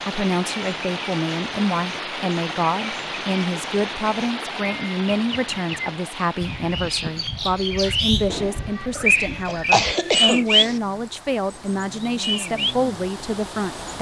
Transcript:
I pronounce you a faithful man and wife, and may God, in His good providence, grant you many returns of this happy anniversary. Bobby was ambitious and persistent, however, and where knowledge failed, imagination stepped boldly to the front.